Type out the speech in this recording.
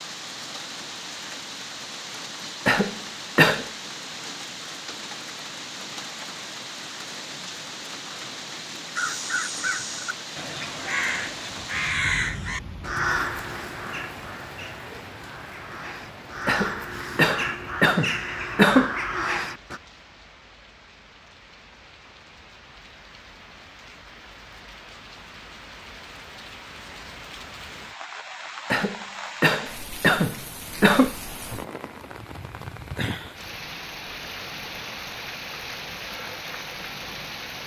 (no speech)